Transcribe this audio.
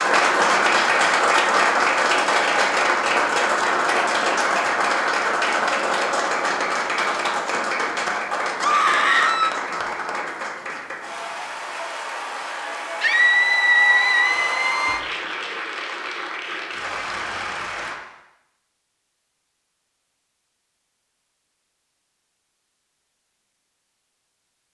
(no speech)